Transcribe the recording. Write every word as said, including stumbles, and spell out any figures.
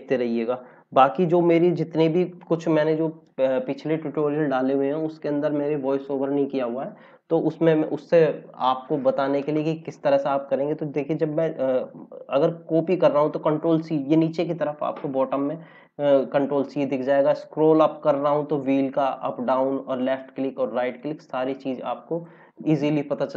देखते रहिएगा। बाकी जो मेरी जितने भी कुछ मैंने जो पिछले ट्यूटोरियल डाले हुए हैं उसके अंदर मेरे वॉइस ओवर नहीं किया हुआ है, तो उसमें उससे आपको बताने के लिए कि किस तरह से आप करेंगे। तो देखिए जब मैं अगर कॉपी कर रहा हूँ तो कंट्रोल सी, ये नीचे की तरफ आपको बॉटम में कंट्रोल सी दिख जाएगा। स्क्रॉल अप कर रहा हूँ तो व्हील का अप डाउन और लेफ्ट क्लिक और राइट क्लिक सारी चीज आपको इजीली पता चल